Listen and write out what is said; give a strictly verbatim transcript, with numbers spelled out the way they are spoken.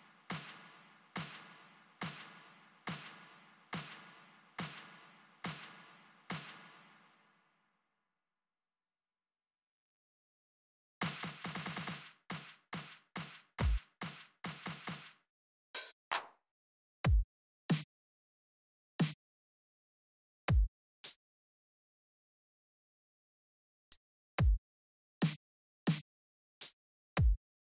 (no speech)